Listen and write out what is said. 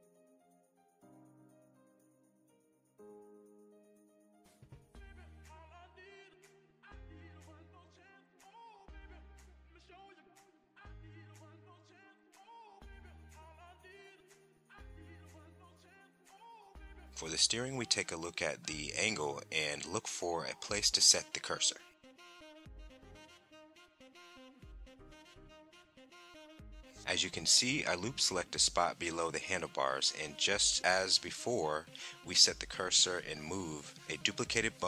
For the steering, we take a look at the angle and look for a place to set the cursor. As you can see, I loop select a spot below the handlebars, and just as before, we set the cursor and move a duplicated bump